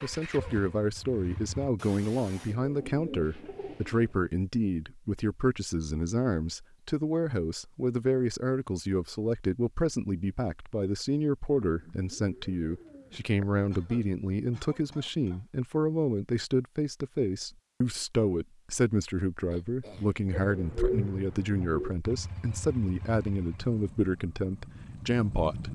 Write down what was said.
The central figure of our story is now going along behind the counter, a draper indeed, with your purchases in his arms, to the warehouse, where the various articles you have selected will presently be packed by the senior porter and sent to you. She came round obediently and took his machine, and for a moment they stood face to face. "You stow it," said Mr. Hoopdriver, looking hard and threateningly at the junior apprentice, and suddenly adding in a tone of bitter contempt, "Jam pot."